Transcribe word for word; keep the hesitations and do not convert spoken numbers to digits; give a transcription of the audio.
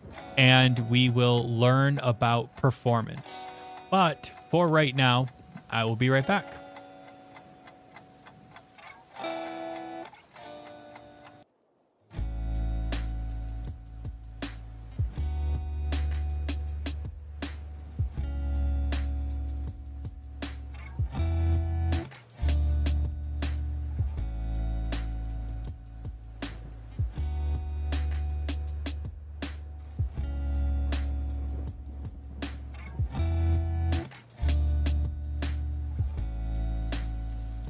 and we will learn about performance. But for right now, I will be right back.